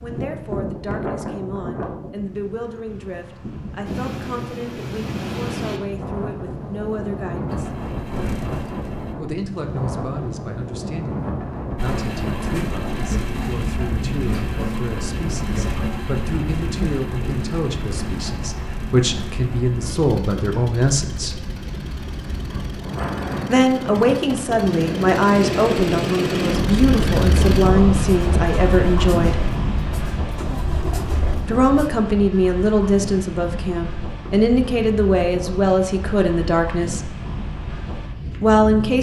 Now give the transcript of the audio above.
When therefore the darkness came on, and the bewildering drift, I felt confident that we could force our way through it with no other guidance. Well, the intellect knows bodies by understanding them, not into three bodies, or through material or corporeal species, but through immaterial and intelligible species, which can be in the soul by their own essence. Then, awaking suddenly, my eyes opened on one of the most beautiful and sublime scenes I ever enjoyed. Jerome accompanied me a little distance above camp, and indicated the way as well as he could in the darkness. While in case